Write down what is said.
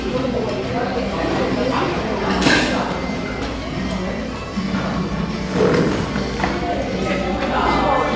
(no speech)